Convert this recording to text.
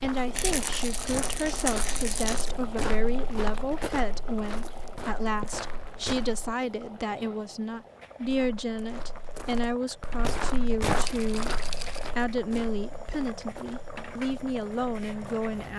And I think she proved herself possessed of a very level head when, at last, she decided that it was not. Dear Janet, and I was cross to you too, added Milly penitently. Leave me alone and go and